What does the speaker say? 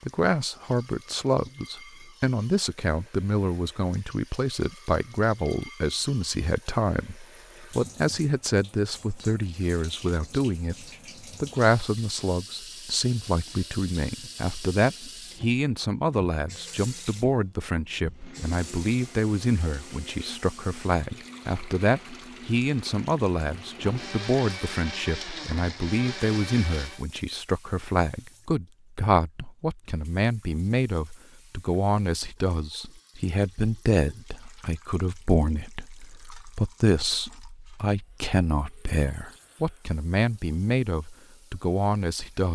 The grass harbored slugs, and on this account the miller was going to replace it by gravel as soon as he had time. But as he had said this for 30 years without doing it, the grass and the slugs seemed likely to remain. After that, he and some other lads jumped aboard the French ship, and I believe they was in her when she struck her flag. After that, he and some other lads jumped aboard the French ship, and I believe they was in her when she struck her flag. Good God, what can a man be made of to go on as he does? He had been dead, I could have borne it, but this I cannot bear. What can a man be made of to go on as he does?